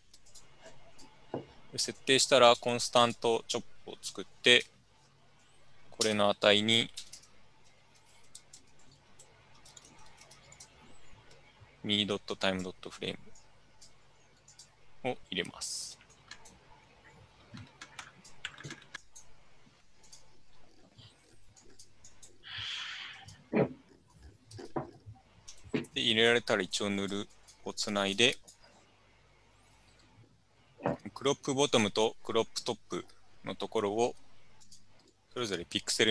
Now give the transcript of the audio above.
設定したらコンスタントチョップを作って、これの値にme.time.frame を入れます。で入れられたら一応ヌルをつないで、クロップボトムとクロップトップのところをそれぞれピクセル